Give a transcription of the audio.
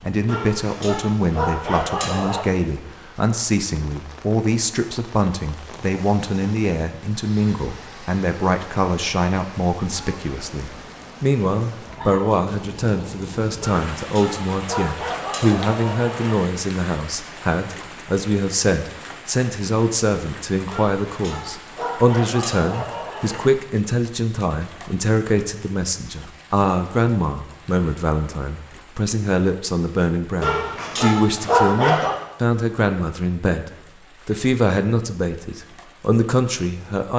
and in the bitter autumn wind they flutter almost gaily, unceasingly, all these strips of bunting, they wanton in the air, intermingle, and their bright colours shine out more conspicuously. Meanwhile, Barrois had returned for the first time to old Noirtier, who, having heard the noise in the house, had, as we have said, sent his old servant to inquire the cause. On his return, his quick, intelligent eye interrogated the messenger. "Ah, Grandma," murmured Valentine, pressing her lips on the burning brow, "do you wish to kill me?" Found her grandmother in bed. The fever had not abated. On the contrary, her